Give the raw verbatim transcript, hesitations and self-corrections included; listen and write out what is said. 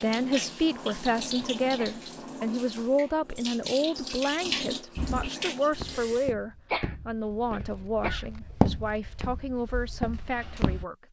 Then his feet were fastened together, and he was rolled up in an old blanket, much the worse for wear, and the want of washing, his wife talking over some factory work.